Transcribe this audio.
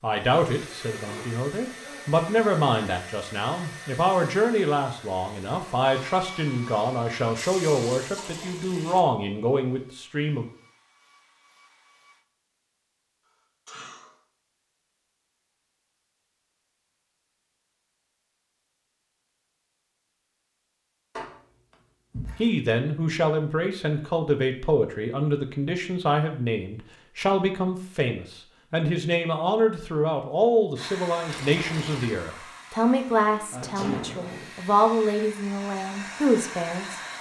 "I doubt it," said Don Quixote, "but never mind that just now. If our journey lasts long enough, I trust in God I shall show your worship that you do wrong in going with the stream of..." "He, then, who shall embrace and cultivate poetry under the conditions I have named, shall become famous, and his name honored throughout all the civilized nations of the earth." "Tell me, glass, tell me true, of all the ladies in the land, who is fairest?"